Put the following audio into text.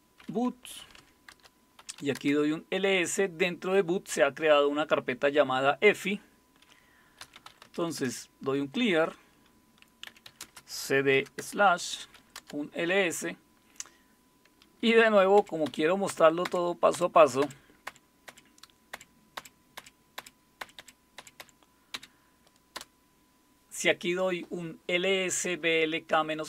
boot y aquí doy un ls. Dentro de boot se ha creado una carpeta llamada EFI. Entonces doy un clear cd / un ls y de nuevo, como quiero mostrarlo todo paso a paso, si aquí doy un lsblk-1